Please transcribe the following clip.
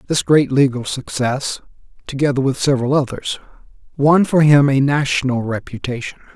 This great legal success, together with several others, won for him a national reputation.